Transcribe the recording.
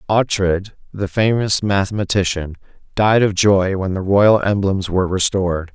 Oughtred, the famous mathematician, died of joy when the royal emblems were restored.